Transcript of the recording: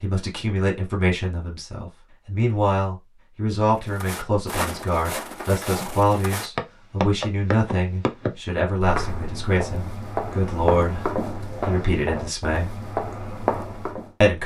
He must accumulate information of himself. And meanwhile, he resolved to remain close upon his guard, lest those qualities of which he knew nothing should everlastingly disgrace him. Good Lord, he repeated in dismay.